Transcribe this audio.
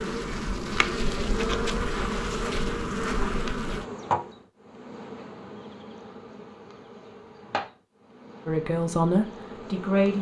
For a girl's honour, degrade